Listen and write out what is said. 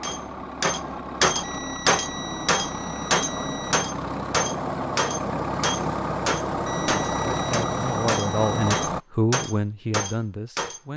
What all in it. Who, when he had done this, went